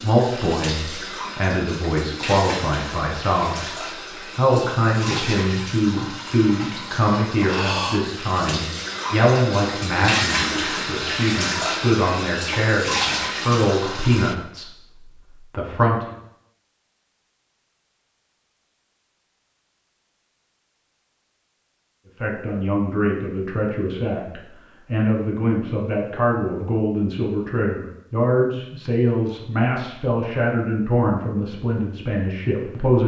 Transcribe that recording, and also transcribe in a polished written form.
"Malfoy," added a voice qualified by Sala. "How kind of him to come here at this time." Yelling like madmen, the students stood on their chairs and hurled peanuts. The front effect on young Drake of the treacherous act, and of the glimpse of that cargo of gold and silver treasure. Yards, sails, masts fell shattered and torn from the splendid Spanish ship.